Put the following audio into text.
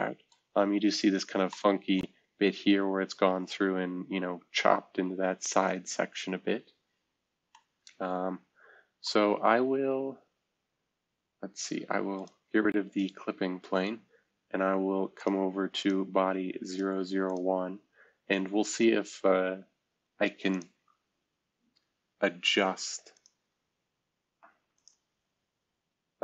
You do see this kind of funky bit here where it's gone through and, you know, chopped into that side section a bit. So I will, let's see, I will get rid of the clipping plane and I will come over to body 001 and we'll see if I can adjust